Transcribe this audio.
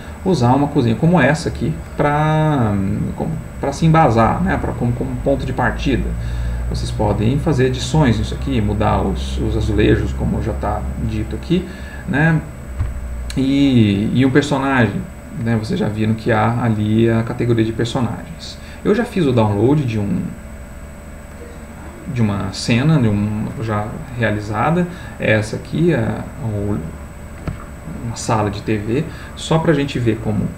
usar uma cozinha como essa aqui para se embasar, né? Como ponto de partida. Vocês podem fazer edições nisso aqui, mudar os azulejos, como já está dito aqui, né? E o personagem, né? Vocês já viram que há ali a categoria de personagens. Eu já fiz o download de uma cena já realizada, essa aqui, uma sala de TV, só para a gente ver como